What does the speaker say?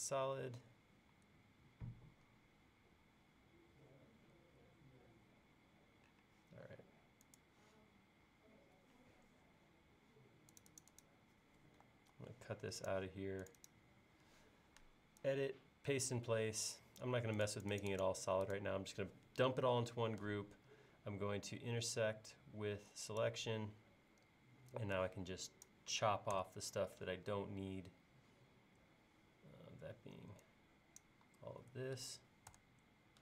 solid. All right. I'm going to cut this out of here. Edit, paste in place. I'm not going to mess with making it all solid right now. I'm just going to dump it all into one group. I'm going to intersect with selection, and now I can just chop off the stuff that I don't need. That being all of this.